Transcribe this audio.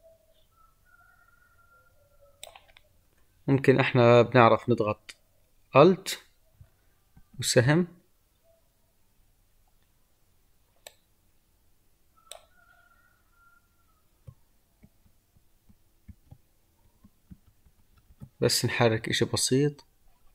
ممكن احنا بنعرف نضغط Alt وسهم بس نحرك اشي بسيط.